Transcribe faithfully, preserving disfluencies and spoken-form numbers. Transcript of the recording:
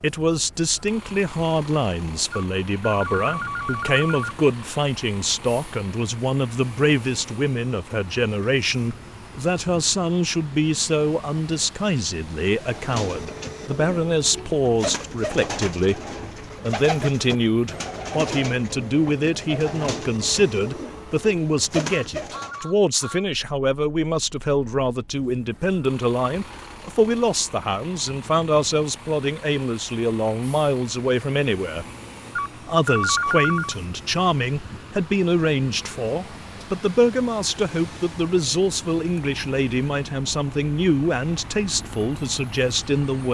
It was distinctly hard lines for Lady Barbara, who came of good fighting stock and was one of the bravest women of her generation, that her son should be so undisguisedly a coward. The Baroness paused reflectively, and then continued. What he meant to do with it he had not considered. The thing was to get it. Towards the finish, however, we must have held rather too independent a line, for we lost the hounds and found ourselves plodding aimlessly along miles away from anywhere. Others, quaint and charming, had been arranged for, but the burgomaster hoped that the resourceful English lady might have something new and tasteful to suggest in the way